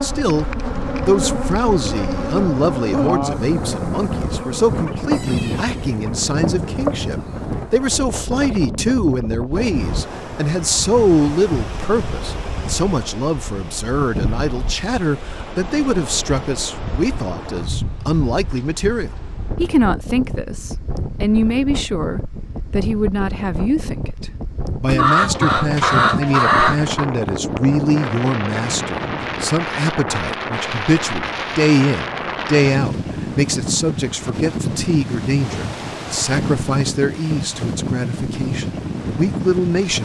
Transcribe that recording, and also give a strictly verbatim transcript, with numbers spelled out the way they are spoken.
Still, those frowsy, unlovely hordes of apes and monkeys were so completely lacking in signs of kingship. They were so flighty, too, in their ways, and had so little purpose, and so much love for absurd and idle chatter, that they would have struck us, we thought, as unlikely material. He cannot think this, and you may be sure that he would not have you think it. By a master passion, I mean a passion that is really your master. Some appetite which habitually, day in, day out, makes its subjects forget fatigue or danger, sacrifice their ease to its gratification. Weak little nations